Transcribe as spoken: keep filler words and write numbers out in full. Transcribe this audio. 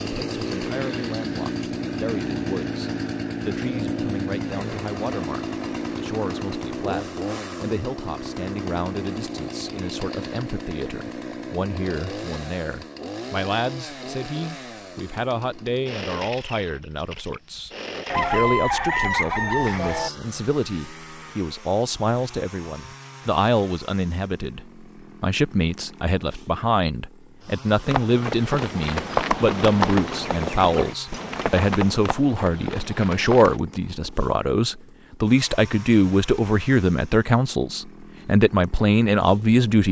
The place was entirely landlocked, buried in woods, the trees coming right down to high water mark, the shores mostly flat, and the hilltops standing round at a distance in a sort of amphitheatre, one here, one there. "My lads," said he, "we've had a hot day, and are all tired and out of sorts." He fairly outstripped himself in willingness and civility. He was all smiles to everyone. The isle was uninhabited. My shipmates I had left behind, and nothing lived in front of me but dumb brutes and fowls. I had been so foolhardy as to come ashore with these desperadoes. The least I could do was to overhear them at their councils, and that my plain and obvious duty